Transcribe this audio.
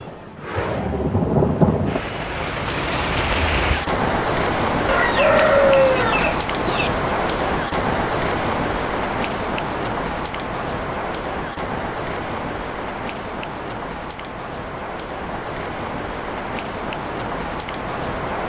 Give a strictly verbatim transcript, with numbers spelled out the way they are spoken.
(no speech)